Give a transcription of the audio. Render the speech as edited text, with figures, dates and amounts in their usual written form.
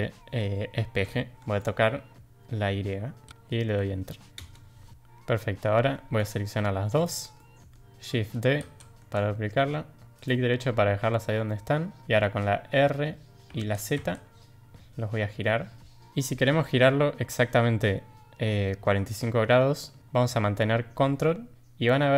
espeje. Voy a tocar la Y y le doy Enter. Perfecto, ahora voy a seleccionar las dos. Shift D para duplicarla. Clic derecho para dejarlas ahí donde están. Y ahora con la R y la Z los voy a girar. Y si queremos girarlo exactamente 45 grados, vamos a mantener Control y van a ver